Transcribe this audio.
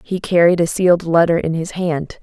He carried a sealed letter in his hand.